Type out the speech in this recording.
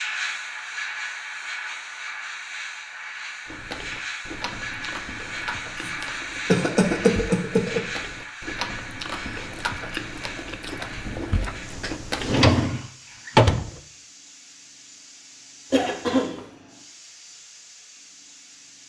(no speech)